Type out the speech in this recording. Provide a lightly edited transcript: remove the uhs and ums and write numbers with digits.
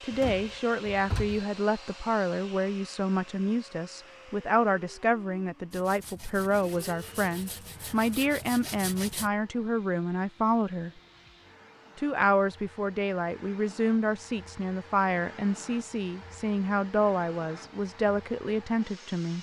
Today, shortly after you had left the parlor where you so much amused us, without our discovering that the delightful Perrault was our friend, my dear M.M. retired to her room, and I followed her. 2 hours before daylight we resumed our seats near the fire, and C.C., seeing how dull I was delicately attentive to me.